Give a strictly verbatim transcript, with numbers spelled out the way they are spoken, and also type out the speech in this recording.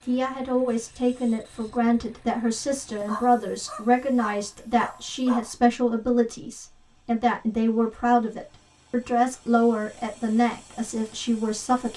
Tia had always taken it for granted that her sister and brothers recognized that she had special abilities, and that they were proud of it. Her dress lowered at the neck as if she were suffocating.